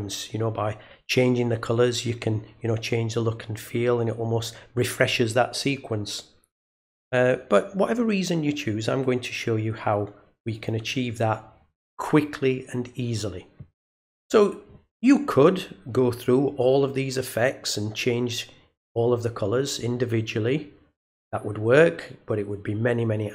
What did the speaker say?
You know, by changing the colors you can, you know, change the look and feel, and it almost refreshes that sequence. But whatever reason you choose, I'm going to show you how we can achieve that quickly and easily. So you could go through all of these effects and change all of the colors individually. That would work, but it would be many